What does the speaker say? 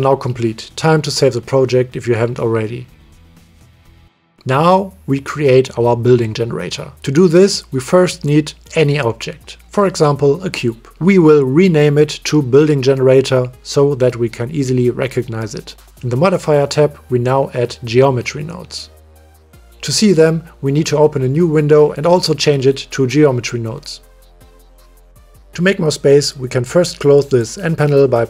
Now complete. Time to save the project if you haven't already. Now we create our building generator. To do this, we first need any object. For example, a cube. We will rename it to building generator so that we can easily recognize it. In the modifier tab, we now add geometry nodes. To see them, we need to open a new window and also change it to geometry nodes. To make more space, we can first close this N panel by